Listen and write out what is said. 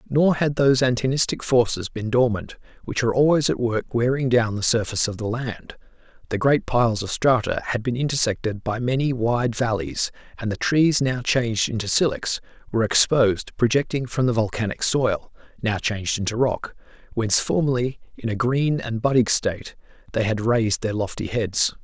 Nor had those antinistic forces been dormant, which are always at work wearing down the surface of the land. The great piles of strata had been intersected by many wide valleys, and the trees now changed into silex were exposed, projecting from the volcanic soil, now changed into rock, whence formerly, in a green and budding state, they had raised their lofty heads.